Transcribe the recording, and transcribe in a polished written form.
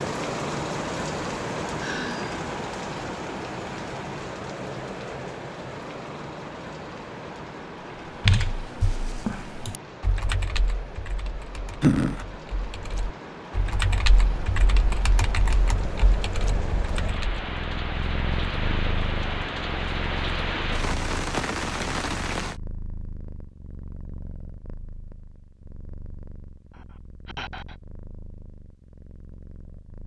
(no speech)